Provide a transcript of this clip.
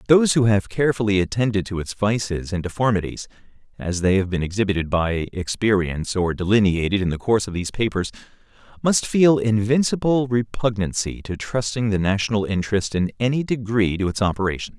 Those who have carefully attended to its vices and deformities, as they have been exhibited by experience or delineated in the course of these papers, must feel invincible repugnancy to trusting the national interest in any degree to its operation.